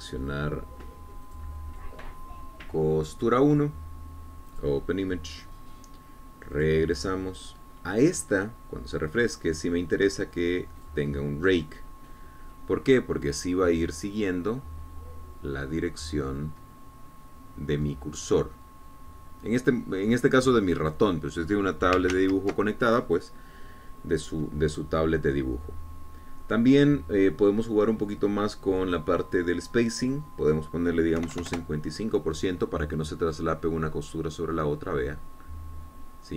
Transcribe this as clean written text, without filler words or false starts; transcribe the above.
seleccionar costura 1, Open Image, regresamos a esta. Cuando se refresque, sí me interesa que tenga un rake. ¿Por qué? Porque así va a ir siguiendo la dirección de mi cursor. En este caso de mi ratón, pero si usted tiene una tablet de dibujo conectada, pues de su tablet de dibujo. También podemos jugar un poquito más con la parte del spacing. Podemos ponerle, digamos, un 55% para que no se traslape una costura sobre la otra, vea.